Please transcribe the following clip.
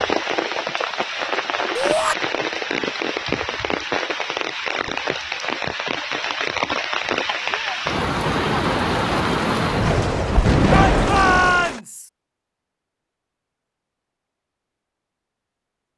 (no speech)